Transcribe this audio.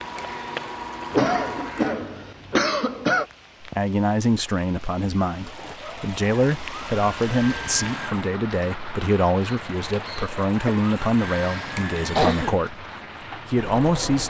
agonizing strain upon his mind. The jailer had offered him a seat from day to day, but he had always refused it, preferring to lean upon the rail and gaze upon the court. He had almost ceased